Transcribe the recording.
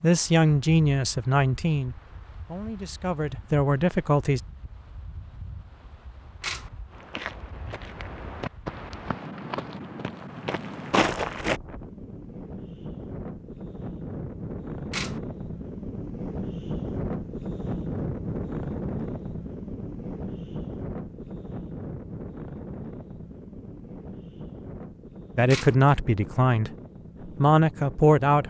This young genius of 19 only discovered there were difficulties that it could not be declined. Monica poured out